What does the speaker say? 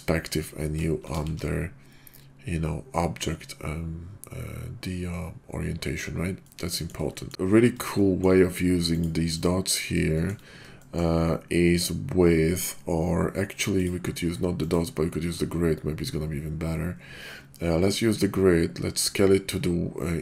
perspective, and you under, you know, object the orientation, right? That's important. A really cool way of using these dots here is with, or actually we could use not the dots, but we could use the grid. Maybe it's gonna be even better. Let's use the grid. Let's scale it to the